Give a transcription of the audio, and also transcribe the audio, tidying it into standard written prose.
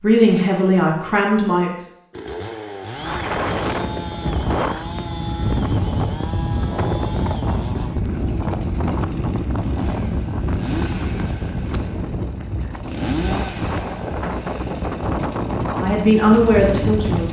Breathing heavily, I crammed my... I had been unaware that Hilton was